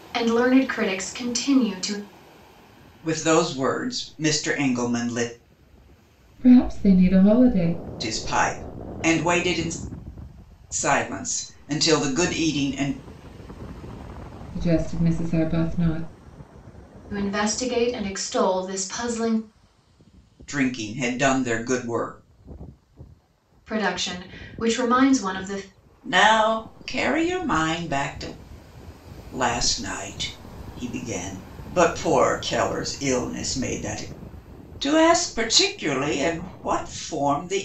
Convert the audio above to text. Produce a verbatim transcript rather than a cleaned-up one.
And learned critics continue to... With those words, Mister Engelman lit... Perhaps they need a holiday. ...his pipe, and waited in silence until the good eating and... suggested Missus Arbuthnot. To investigate and extol this puzzling... drinking had done their good work. Production, which reminds one of the... Now, carry your mind back to last night, he began. But poor Keller's illness made that... To ask particularly in what form the